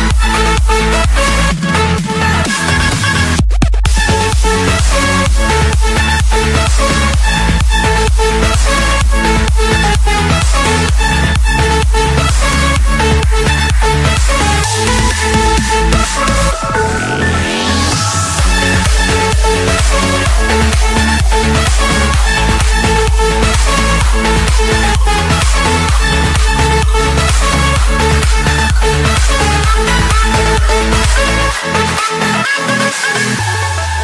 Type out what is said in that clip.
(no speech)